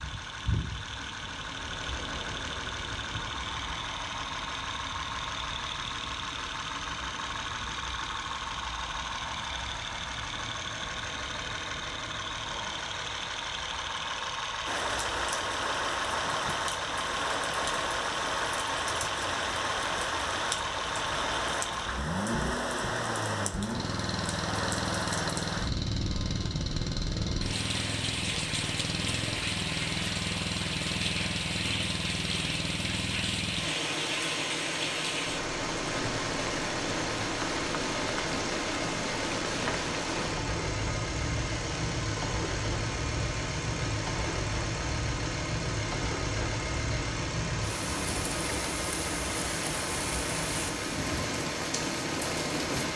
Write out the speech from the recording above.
(no speech)